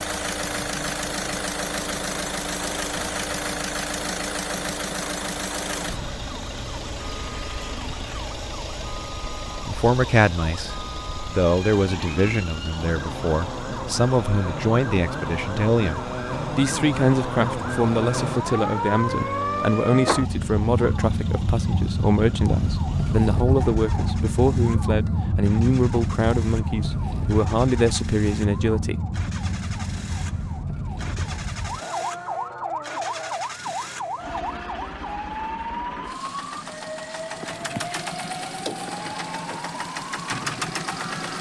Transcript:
Former Cadmice, though there was a division of them there before, some of whom joined the expedition to Ilium. These three kinds of craft formed the lesser flotilla of the Amazon, and were only suited for a moderate traffic of passengers or merchandise. Then the whole of the workers, before whom fled an innumerable crowd of monkeys, who were hardly their superiors in agility.